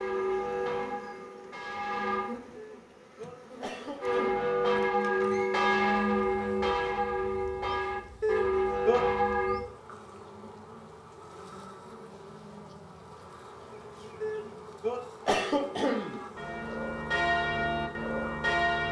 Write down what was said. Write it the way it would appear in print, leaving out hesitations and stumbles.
(no speech)